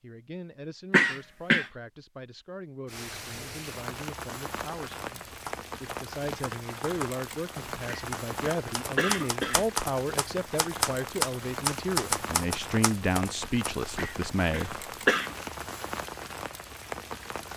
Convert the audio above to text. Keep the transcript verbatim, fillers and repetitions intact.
Here again, Edison reversed prior practice by discarding rotary springs and devising a form of power spring, which, besides having a very large working capacity by gravity, eliminated all power except that required to elevate the material. And they streamed down speechless with dismay.